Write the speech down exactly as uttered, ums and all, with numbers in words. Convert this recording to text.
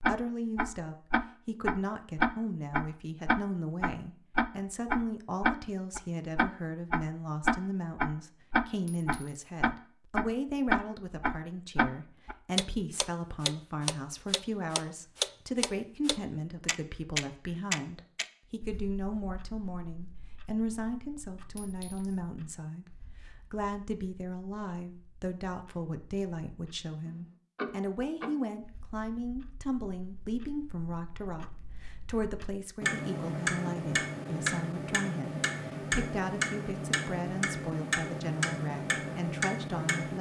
utterly used up, he could not get home now if he had known the way, and suddenly all the tales he had ever heard of men lost in the mountains came into his head. Away they rattled with a parting cheer, and peace fell upon the farmhouse for a few hours, to the great contentment of the good people left behind. He could do no more till morning, and resigned himself to a night on the mountainside, glad to be there alive, though doubtful what daylight would show him. And away he went, climbing, tumbling, leaping from rock to rock, toward the place where the eagle had alighted, and the sun would dry him, picked out a few bits of bread unspoiled by the general wreck, and trudged on with